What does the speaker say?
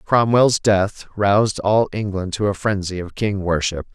Cromwell's death roused all England to a frenzy of king worship.